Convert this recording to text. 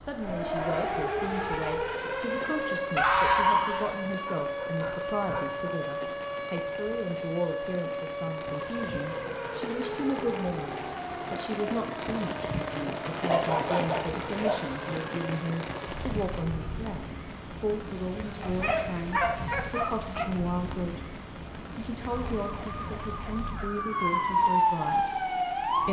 Suddenly she woke, or seemed to wake, to the consciousness that she had forgotten herself and the proprieties together. Hastily, and to all appearance with some confusion, she wished him a good morning, but she was not too much confused to thank him again for the permission he had given her to walk on his flag, pull through all his royal train to the cottage in Wildwood, and she told the old people that he had come to woo the daughter for his bride.